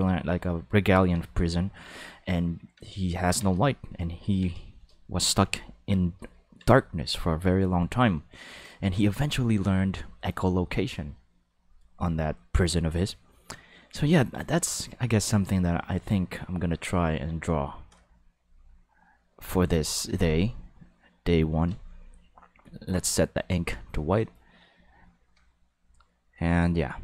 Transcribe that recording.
like a Regalian prison, and he has no light, and he was stuck in darkness for a very long time, and he eventually learned echolocation on that prison of his. So yeah, that's, I guess, something that I think I'm gonna try and draw for this day 1. Let's set the ink to white, and yeah.